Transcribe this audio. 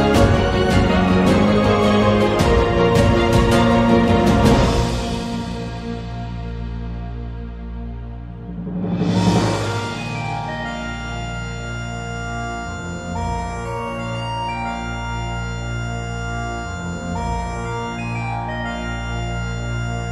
(no speech)